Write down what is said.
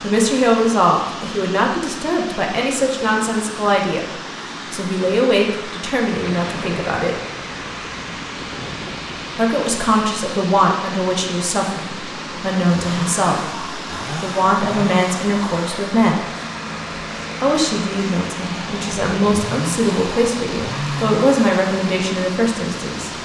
But Mr. Hale resolved that he would not be disturbed by any such nonsensical idea, so he lay awake, determining not to think about it. Harcourt was conscious of the want under which he was suffering, unknown to himself, the want of a man's intercourse with men. I wish you'd leave Milton, which is a most unsuitable place for you, though it was my recommendation in the first instance.